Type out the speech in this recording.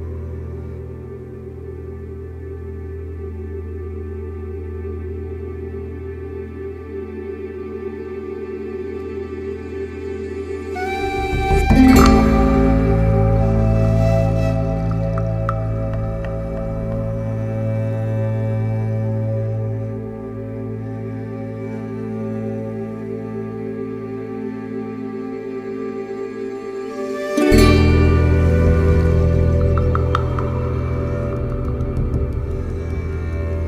(no speech)